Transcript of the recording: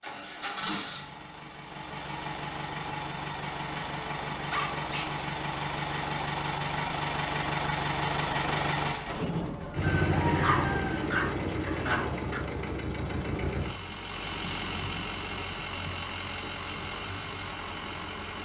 (no speech)